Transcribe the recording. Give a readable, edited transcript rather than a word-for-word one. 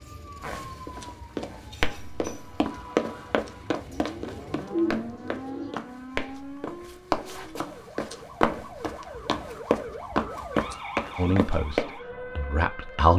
Post and wrapped